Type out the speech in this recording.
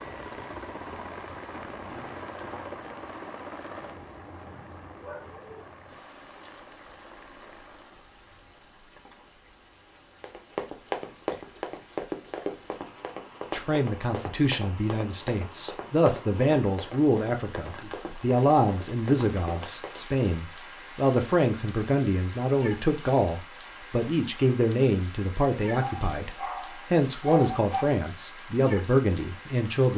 Framed the constitution of the United States. Thus the Vandals ruled Africa, the Alans and Visigoths Spain, while the Franks and Burgundians not only took Gaul, but each gave their name to the part they occupied. Hence one is called France, the other Burgundy, and children